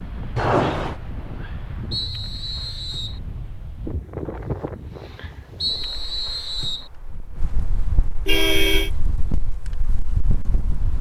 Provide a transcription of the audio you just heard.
(no speech)